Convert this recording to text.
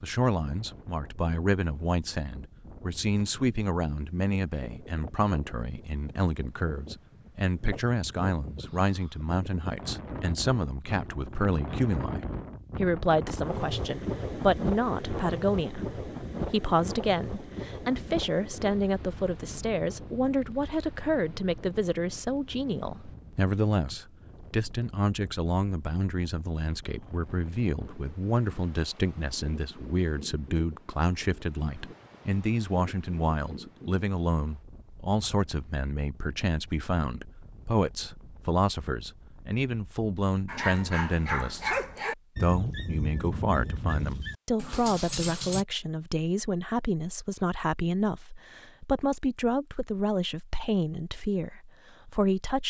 The shorelines, marked by a ribbon of white sand, were seen sweeping around many a bay and promontory in elegant curves, and picturesque islands rising to mountain heights, and some of them capped with pearly cumuli. He replied to some question, but not Patagonia. He paused again, and Fisher, standing at the foot of the stairs, wondered what had occurred to make the visitors so genial. Nevertheless, distant objects along the boundaries of the landscape were revealed with wonderful distinctness in this weird, subdued, cloud-shifted light. In these Washington wilds, living alone, all sorts of men may perchance be found, poets, philosophers, and even full-blown transcendentalists, though you may go far to find them. Still throb at the recollection of days when happiness was not happy enough, but must be drugged with the relish of pain and fear, for he touched